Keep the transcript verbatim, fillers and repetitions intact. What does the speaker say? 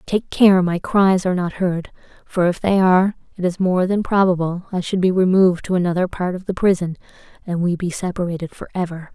Take care my cries are not heard, for if they are, it is more than probable I should be removed to another part of the prison, and we be separated forever.